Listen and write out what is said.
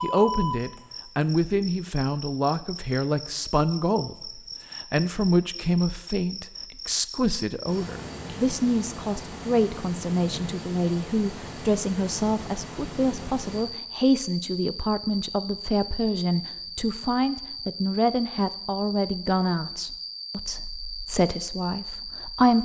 He opened it, and within he found a lock of hair like spun gold, and from which came a faint, exquisite odour. This news caused great consternation to the lady, who, dressing herself as quickly as possible, hastened to the apartment of the fair Persian, to find that Noureddin had already gone out. "But," said his wife, "I am